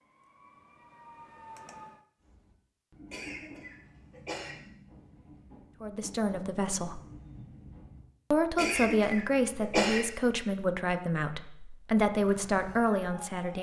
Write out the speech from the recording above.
Toward the stern of the vessel. Laura told Sylvia and Grace that the Hayes coachman would drive them out, and that they would start early on Saturday